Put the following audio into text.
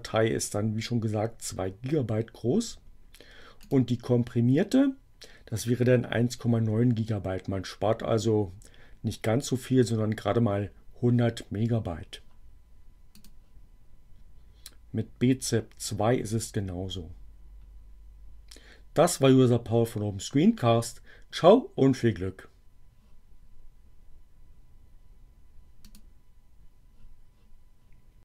Datei ist dann, wie schon gesagt, 2 GB groß. Und die komprimierte, das wäre dann 1,9 GB. Man spart also nicht ganz so viel, sondern gerade mal 100 Megabyte. Mit BZEP2 ist es genauso. Das war User Paul von Open Screencast. Ciao und viel Glück!